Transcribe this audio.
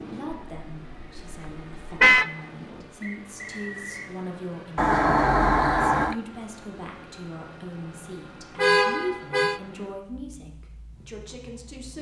Lud then, she said in a thoughtful moment, since 'tis one of your inventions, you'd best go back to your own seat and leave me enjoy the music. Your chicken's too soon.